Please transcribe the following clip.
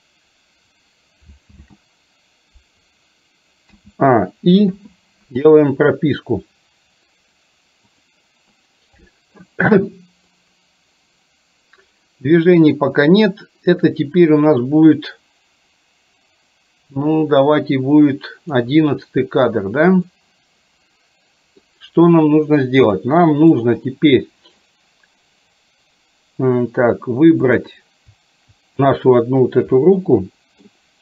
И делаем прописку. Движений пока нет. Это теперь у нас будет, ну давайте будет 11 кадр, да? Что нам нужно сделать? Нам нужно теперь так выбрать нашу одну вот эту руку